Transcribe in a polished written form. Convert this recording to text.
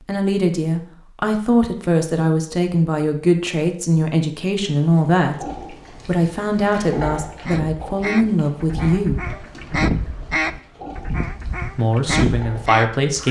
And Alida dear, I thought at first that I was taken by your good traits and your education and all that, but I found out at last that I'd fallen in love with you. More sweeping in the fireplace